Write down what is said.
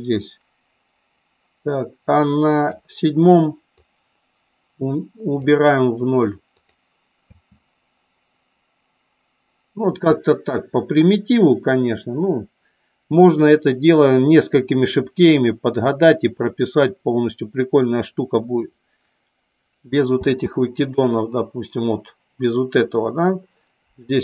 здесь. Так, а на 7 убираем в 0. Вот как-то так, по примитиву, конечно. Ну, можно это дело несколькими шипкеями подгадать и прописать полностью. Прикольная штука будет. Без вот этих выкидонов, допустим, вот без вот этого, да. Здесь